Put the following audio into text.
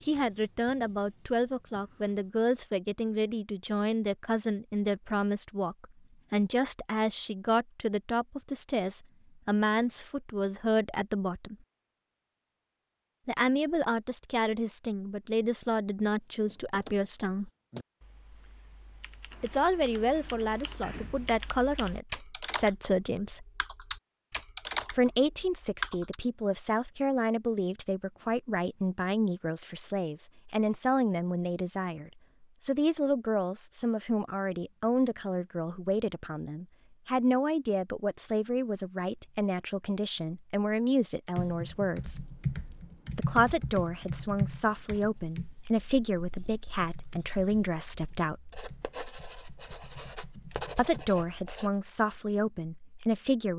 He had returned about 12 o'clock when the girls were getting ready to join their cousin in their promised walk, and just as she got to the top of the stairs, a man's foot was heard at the bottom. The amiable artist carried his sting, but Ladislaw did not choose to appear stung. "It's all very well for Ladislaw to put that collar on it," said Sir James. For in 1860, the people of South Carolina believed they were quite right in buying Negroes for slaves, and in selling them when they desired. So these little girls, some of whom already owned a colored girl who waited upon them, had no idea but what slavery was a right and natural condition, and were amused at Eleanor's words. The closet door had swung softly open, and a figure with a big hat and trailing dress stepped out. The closet door had swung softly open, and a figure